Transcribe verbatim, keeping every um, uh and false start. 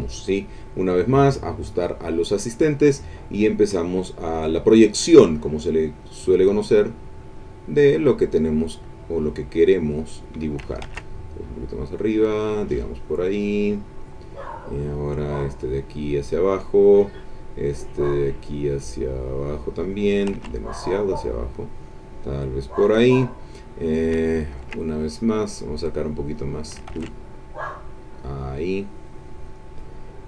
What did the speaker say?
¿sí? Una vez más, ajustar a los asistentes y empezamos a la proyección, como se le suele conocer, de lo que tenemos o lo que queremos dibujar. Un poquito más arriba, digamos por ahí, y ahora este de aquí hacia abajo, este de aquí hacia abajo también, demasiado hacia abajo, tal vez por ahí. Eh, una vez más, vamos a sacar un poquito más ahí.